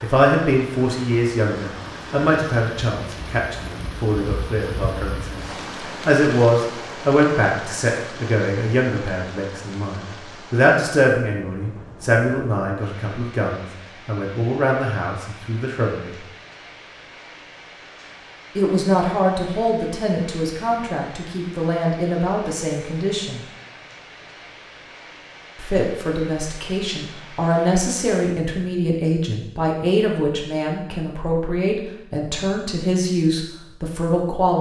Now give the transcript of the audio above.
If I had been 40 years younger, I might have had a chance of catching them before they got clear of our premises. As it was, I went back to set going a younger pair of legs than mine. Without disturbing anybody, Samuel and I got a couple of guns and went all round the house and through the shrubbery. It was not hard to hold the tenant to his contract to keep the land in about the same condition. Fit for domestication are a necessary intermediate agent by aid of which man can appropriate and turn to his use the fertile quality